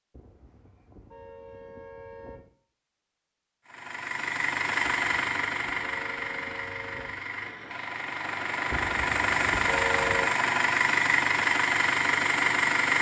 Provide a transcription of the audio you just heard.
(no speech)